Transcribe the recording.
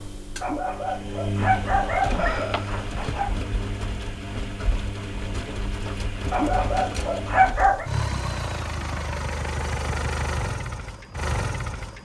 (no speech)